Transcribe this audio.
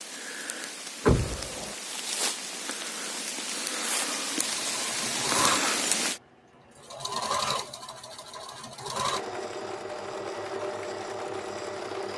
(no speech)